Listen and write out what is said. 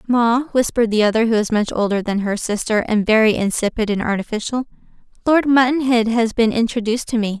"Ma," whispered the other, who was much older than her sister and very insipid and artificial. "Lord Muttonhead has been introduced to me."